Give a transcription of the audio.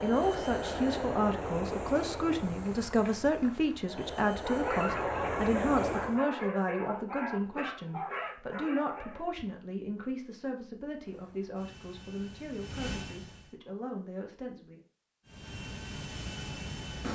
In all such useful articles a close scrutiny will discover certain features which add to the cost and enhance the commercial value of the goods in question, but do not proportionately increase the serviceability of these articles for the material purposes which alone they are ostensibly.